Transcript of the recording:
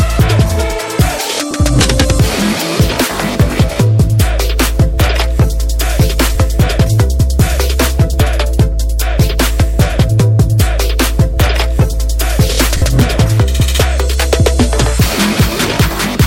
(no speech)